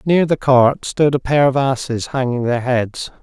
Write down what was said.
Near the cart stood a pair of asses hanging their heads.